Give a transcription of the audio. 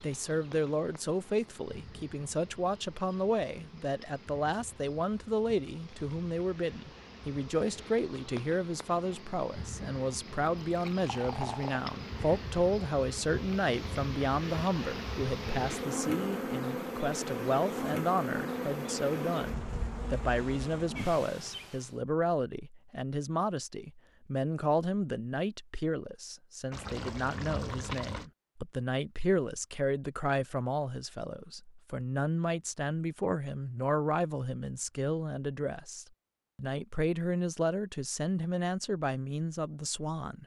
They served their lord so faithfully, keeping such watch upon the way, that at the last they won to the lady to whom they were bidden. He rejoiced greatly to hear of his father's prowess, and was proud beyond measure of his renown. Folk told how a certain knight from beyond the Humber, who had passed the sea in quest of wealth and honor, had so done, that by reason of his prowess, his liberality, and his modesty, men called him the Knight Peerless, since they did not know his name. But the Knight Peerless carried the cry from all his fellows, for none might stand before him, nor rival him in skill and address. The knight prayed her in his letter to send him an answer by means of the swan,